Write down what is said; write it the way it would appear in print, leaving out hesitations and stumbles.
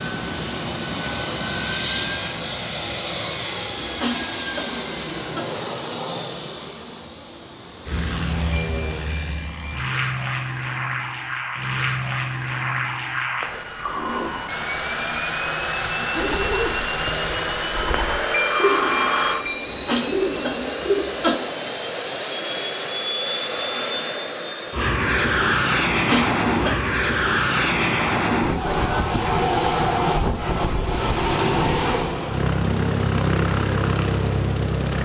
(no speech)